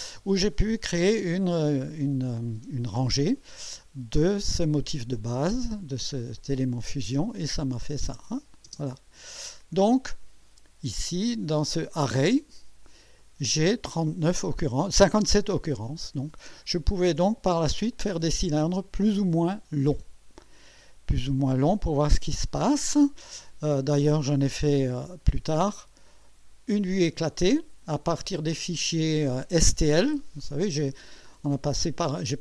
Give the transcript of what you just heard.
où j'ai pu créer une rangée de ce motif de base, de cet élément fusion, et ça m'a fait ça. Hein, voilà. Donc, ici, dans ce array, j'ai 57 occurrences. Donc, je pouvais donc par la suite faire des cylindres plus ou moins longs. Plus ou moins longs pour voir ce qui se passe. D'ailleurs, j'en ai fait plus tard une vue éclatée à partir des fichiers STL. Vous savez, j'ai